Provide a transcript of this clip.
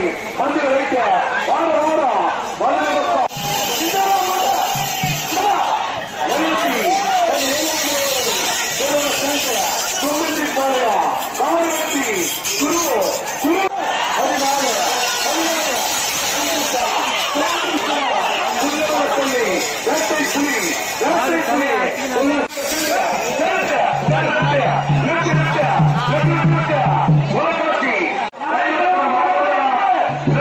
(no speech)